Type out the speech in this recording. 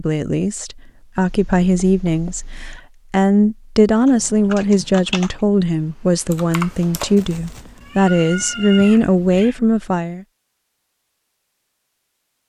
at least, occupy his evenings, and did honestly what his judgment told him was the one thing to do. That is, remain away from a fire